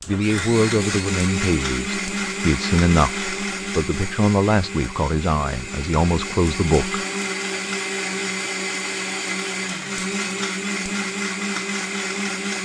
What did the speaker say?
Villiers whirled over the remaining pages. He had seen enough. But the picture on the last leaf caught his eye as he almost closed the book.